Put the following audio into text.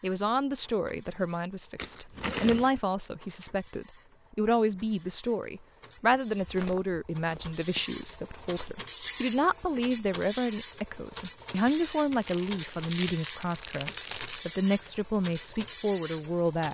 It was on the story that her mind was fixed. And in life also, he suspected, it would always be the story, rather than its remoter imaginative issues that would hold her. He did not believe there were ever any echoes. He hung before him like a leaf on the meeting of cross currents, that the next ripple may sweep forward or whirl back.